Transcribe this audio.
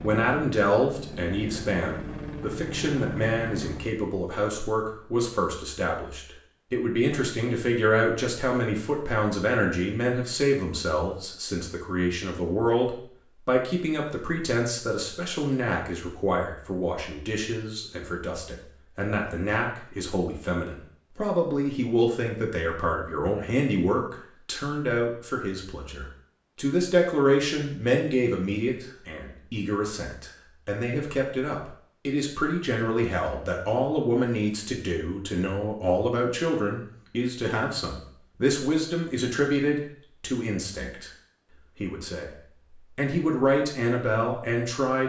When Adam delved and Eve span, the fiction that man is incapable of housework was first established. It would be interesting to figure out just how many foot-pounds of energy men have saved themselves since the creation of the world by keeping up the pretense that a special knack is required for washing dishes and for dusting, and that the knack is wholly feminine. Probably he will think that they are part of your own handiwork, turned out for his pleasure. To this declaration, men gave immediate and eager assent, and they have kept it up. It is pretty generally held that all a woman needs to do to know all about children is to have some. This wisdom is attributed to instinct, he would say. And he would write Annabel and try